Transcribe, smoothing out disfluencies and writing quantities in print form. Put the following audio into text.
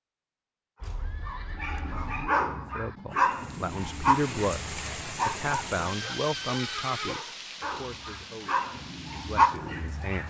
Froco, lounged Peter Blood, a calf-bound, well-thumbed copy, his horse's oath reflected in his hand.